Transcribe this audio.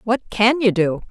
What can you do?